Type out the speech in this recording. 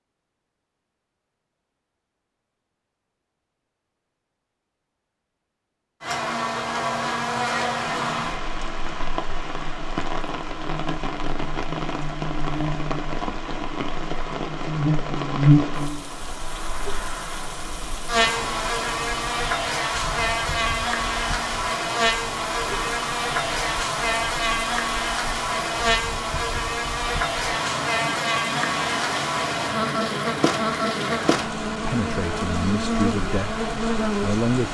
Penetrating the mysteries of death, no longer